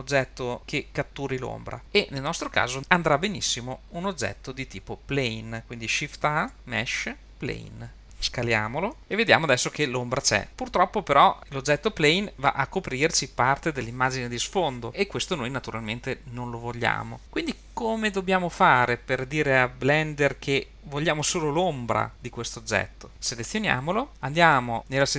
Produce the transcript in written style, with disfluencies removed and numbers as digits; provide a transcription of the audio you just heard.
oggetto che catturi l'ombra, e nel nostro caso andrà benissimo un oggetto di tipo plane, quindi Shift A, Mesh, Plane. Scaliamolo e vediamo adesso che l'ombra c'è. Purtroppo però l'oggetto plane va a coprirci parte dell'immagine di sfondo e questo noi naturalmente non lo vogliamo. Quindi come dobbiamo fare per dire a Blender che vogliamo solo l'ombra di questo oggetto? Selezioniamolo, andiamo nella sezione